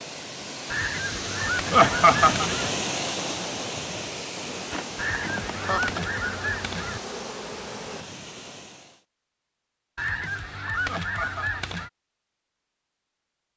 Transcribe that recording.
(no speech)